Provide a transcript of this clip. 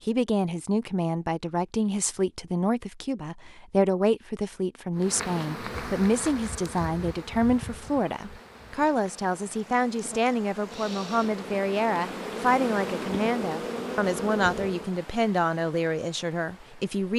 He began his new command by directing his fleet to the north of Cuba, there to wait for the fleet from New Spain, but missing his design, they determined for Florida. Carlos tells us he found you standing over poor Mohammed Ferreira, fighting like a commando. On as one author you can depend on, O'Leary assured her. If you read